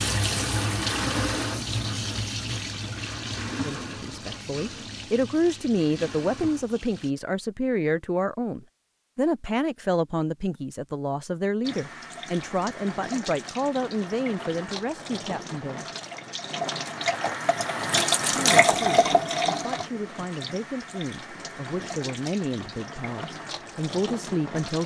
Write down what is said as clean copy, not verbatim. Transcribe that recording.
Respectfully, it occurs to me that the weapons of the Pinkies are superior to our own. Then a panic fell upon the Pinkies at the loss of their leader, and Trot and Button-Bright called out in vain for them to rescue Captain Bill. I thought she would find a vacant room, of which there were many in the big palace, and go to sleep until